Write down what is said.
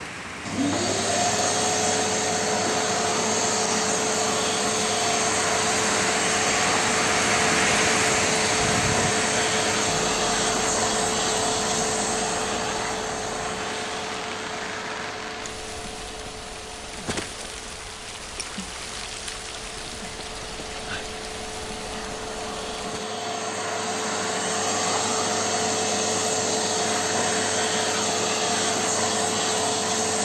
(no speech)